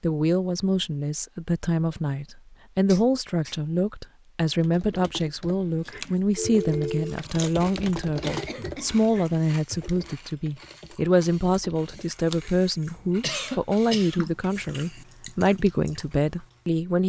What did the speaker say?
The wheel was motionless at that time of night, and the whole structure looked as remembered objects will look when we see them again after a long interval, smaller than I had supposed it to be. It was impossible to disturb a person who, for all I knew to the contrary, might be going to bed. When